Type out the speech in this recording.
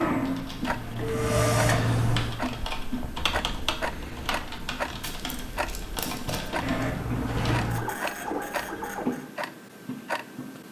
(no speech)